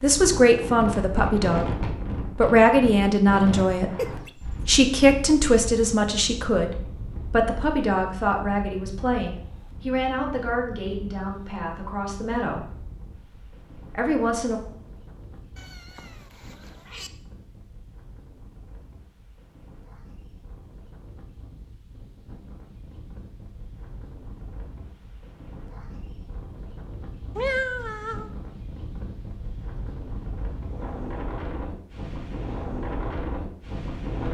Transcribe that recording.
This was great fun for the puppy dog, but Raggedy Ann did not enjoy it. She kicked and twisted as much as she could, but the puppy dog thought Raggedy was playing. He ran out the garden gate and down the path across the meadow. Every once in a